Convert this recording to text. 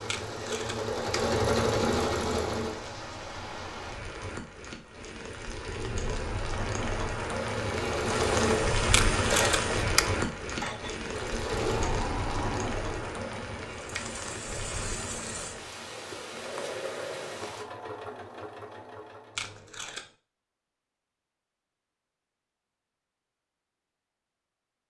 (no speech)